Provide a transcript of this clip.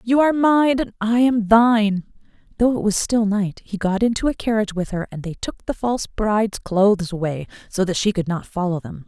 You are mine, and I am thine. Though it was still night, he got into a carriage with her, and they took the false bride's clothes away, so that she could not follow them.